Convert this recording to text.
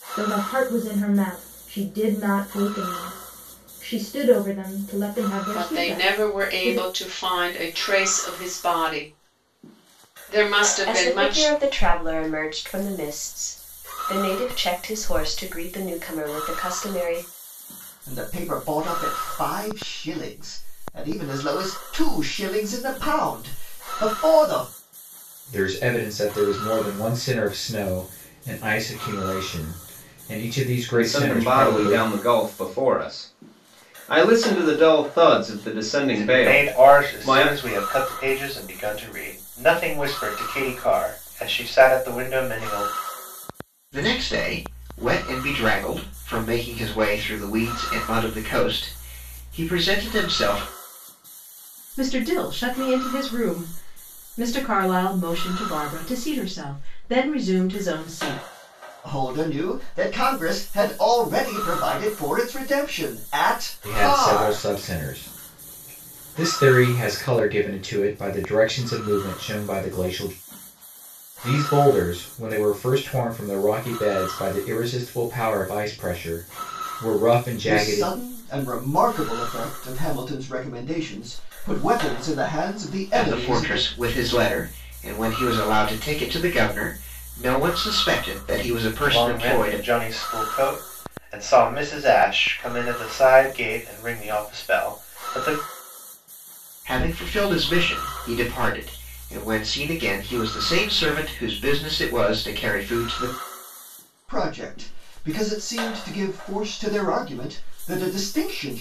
Though the heart was in her mouth, she did not open them. She stood over them to let them have their But they never were able to find a trace of his body. There must have been much... As the figure of the traveler emerged from the mists, the native checked his horse to greet the newcomer with the customary... And the paper bought up at 5 shillings, and even as low as 2 shillings in the pound. Before them! There's evidence that there was more than one center of snow and ice accumulation, and each of these great centers bodily down the gulf before us. I listened to the dull thuds of the descending bale. It remained ours as soon as we had cut the pages and begun to read. Nothing whispered to Katie Carr as she sat at the window mending a... The next day, wet and bedraggled from making his way through the weeds and mud of the coast, he presented himself. Mr. Dill shut me into his room. Mr. Carlyle motioned to Barbara to seat herself, then resumed his own seat. Holden knew that Congress had already provided for its redemption at He had several sub-centers. This theory has color given to it by the directions of movement shown by the glacial. These boulders, when they were first torn from their rocky beds by the irresistible power of ice pressure, were rough and jagged. The sudden and remarkable effect of Hamilton's recommendations put weapons in the hands of the enemies of the fortress with his letter, and when he was allowed to take it to the governor, no one suspected that he was a person employed in Johnny's school coat, and saw Mrs. Ashe come in at the side gate and ring the office bell. But having fulfilled his mission, he departed, and when seen again, he was the same servant whose business it was to carry food to the project, because it seemed to give force to their argument that a distinction